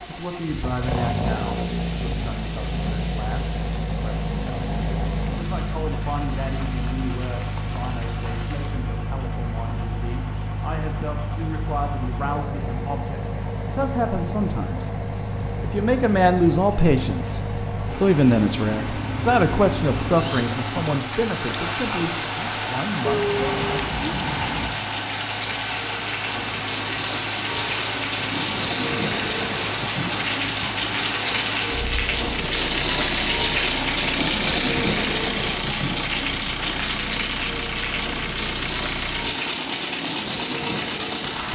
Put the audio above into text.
What are you driving at now? It's like cold fun that evening when you were trying to making your colourful mind machine. I have felt you require to be roused with an object. It does happen sometimes. If you make a man lose all patience, though even then it's rare, it's not a question of suffering for someone's benefit, but simply one must.